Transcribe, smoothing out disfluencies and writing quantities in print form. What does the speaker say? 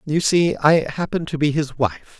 You see, I happen to be his wife.